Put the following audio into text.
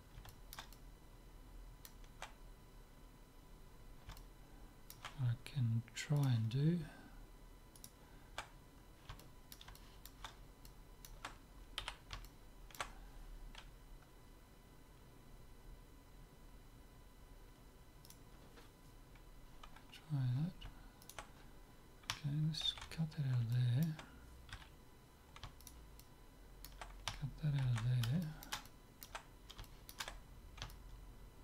I can try and do. Try that. Okay, let's cut that out of there. Cut that out of there.